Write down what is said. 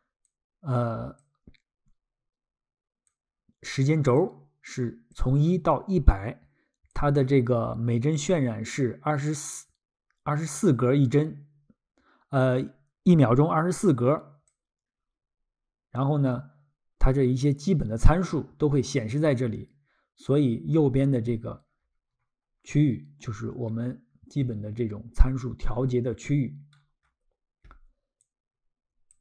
时间轴是从1到100，它的这个每帧渲染是24格一帧，1秒钟24格。然后呢，它这一些基本的参数都会显示在这里，所以右边的这个区域就是我们基本的这种参数调节的区域。